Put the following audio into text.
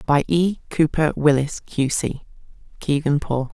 by E. Cooper Willis, QC. Kegan Paul.